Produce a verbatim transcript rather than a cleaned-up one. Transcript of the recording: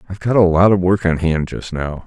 I've got a lot of work on hand just now.